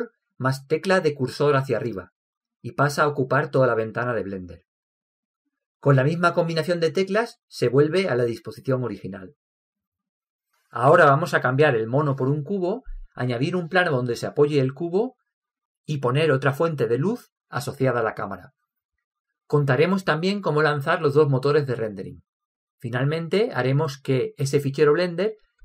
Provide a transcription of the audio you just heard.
más tecla de cursor hacia arriba y pasa a ocupar toda la ventana de Blender. Con la misma combinación de teclas se vuelve a la disposición original. Ahora vamos a cambiar el mono por un cubo, añadir un plano donde se apoye el cubo y poner otra fuente de luz asociada a la cámara. Contaremos también cómo lanzar los dos motores de rendering. Finalmente haremos que ese fichero Blender